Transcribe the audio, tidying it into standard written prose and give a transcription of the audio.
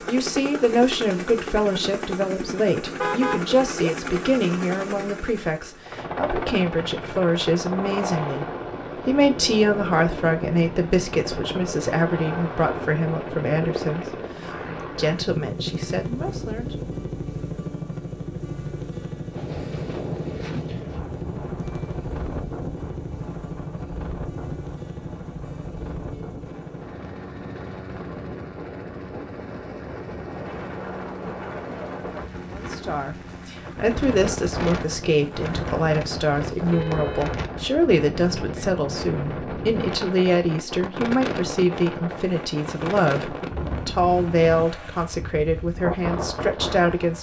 You see, the notion of good fellowship develops late. You can just see its beginning here among the prefects. Up at Cambridge it flourishes amazingly." He made tea on the hearthrug and ate the biscuits which Mrs. Aberdeen had brought for him up from Anderson's. "Gentlemen," she said, "must learn to..." And through this the smoke escaped into the light of stars innumerable. Surely the dust would settle soon. In Italy at Easter you might perceive the infinities of love. Tall, veiled, consecrated, with her hands stretched out against